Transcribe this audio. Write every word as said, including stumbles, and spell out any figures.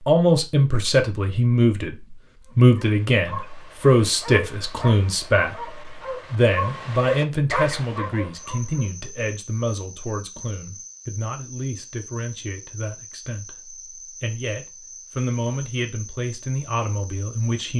Almost imperceptibly he moved it, moved it again, froze stiff as Clune spat. Then, by infinitesimal degrees, continued to edge the muzzle towards Clune, could not at least differentiate to that extent. And yet, from the moment he had been placed in the automobile in which he